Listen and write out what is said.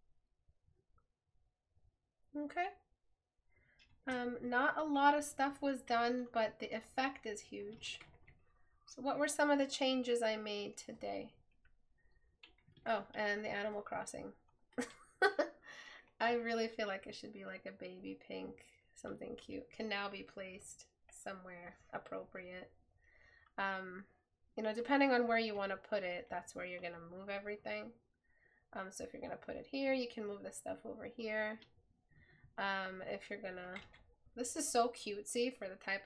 Okay. Not a lot of stuff was done, but the effect is huge. So what were some of the changes I made today? Oh, and the Animal Crossing. I really feel like it should be like a baby pink, something cute. Can now be placed somewhere appropriate. You know, depending on where you want to put it, that's where you're going to move everything. So if you're going to put it here, you can move the stuff over here. If you're going to... This is so cutesy for the type